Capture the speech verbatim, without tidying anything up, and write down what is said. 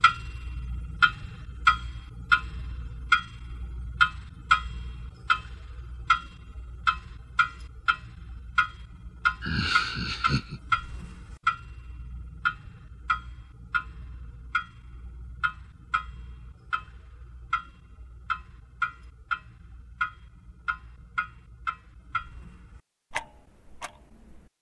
(no speech)